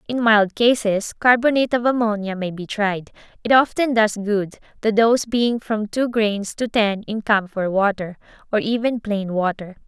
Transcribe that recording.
In mild cases, carbonate of ammonia may be tried. It often does good, the dose being from 2 grains to 10 in camphor water, or even plain water.